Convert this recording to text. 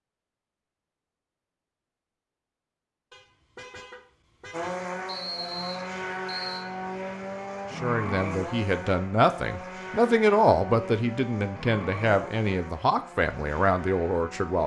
assuring them that he had done nothing at all, but that he didn't intend to have any of the Hawk family around the old orchard while